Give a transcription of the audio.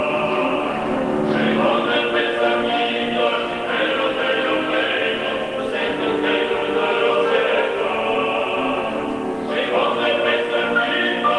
(no speech)